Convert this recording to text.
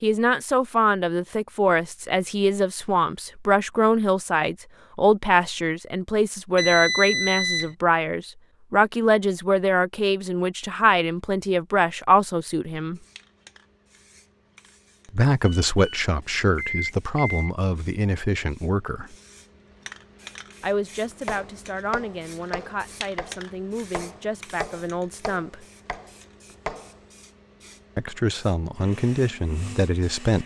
He is not so fond of the thick forests as he is of swamps, brush-grown hillsides, old pastures, and places where there are great masses of briars. Rocky ledges where there are caves in which to hide and plenty of brush also suit him. Back of the sweatshop shirt is the problem of the inefficient worker. I was just about to start on again when I caught sight of something moving just back of an old stump. Extra sum on condition that it is spent